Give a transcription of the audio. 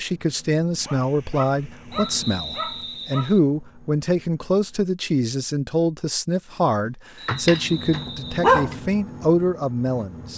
she could stand the smell, replied, "What smell?" and who, when taken close to the cheeses and told to sniff hard, said she could detect a faint odour of melons.